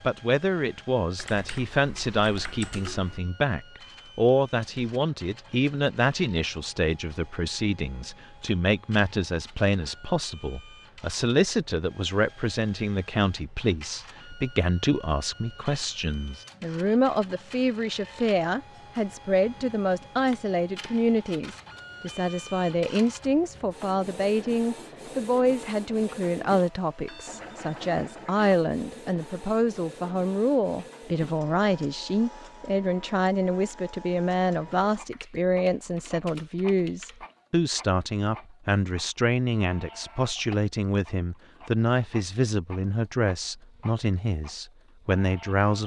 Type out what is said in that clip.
But whether it was that he fancied I was keeping something back, or that he wanted, even at that initial stage of the proceedings, to make matters as plain as possible, a solicitor that was representing the county police began to ask me questions. The rumour of the feverish affair had spread to the most isolated communities. To satisfy their instincts for father baiting, the boys had to include other topics, such as Ireland and the proposal for home rule. Bit of all right, is she? Edwin tried in a whisper to be a man of vast experience and settled views. Who's starting up and restraining and expostulating with him? The knife is visible in her dress, not in his, when they drowse